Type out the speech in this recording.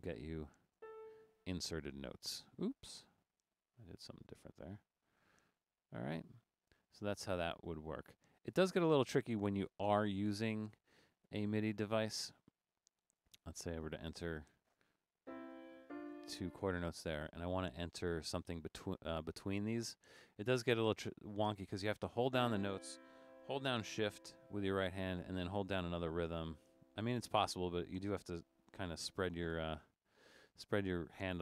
get you inserted notes. Oops, I did something different there. All right, so that's how that would work. It does get a little tricky when you are using a MIDI device. Let's say I were to enter 2 quarter notes there, and I want to enter something between these. It does get a little wonky because you have to hold down the notes, hold down shift with your right hand, and then hold down another rhythm. I mean, it's possible, but you do have to kind of spread your hand